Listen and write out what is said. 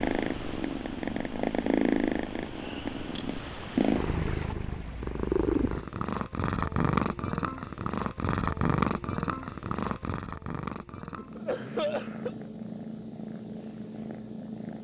(no speech)